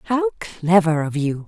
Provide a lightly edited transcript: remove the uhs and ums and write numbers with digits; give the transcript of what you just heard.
How clever of you!